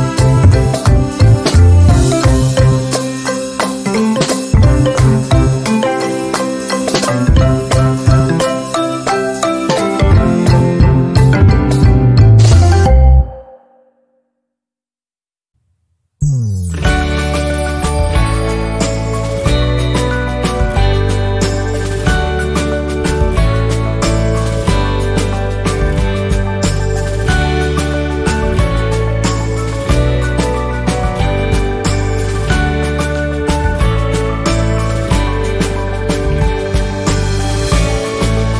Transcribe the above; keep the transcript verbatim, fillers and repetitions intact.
(no speech)